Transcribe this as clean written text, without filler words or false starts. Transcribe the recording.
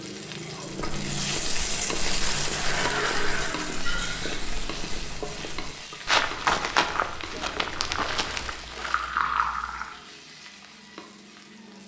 (no speech)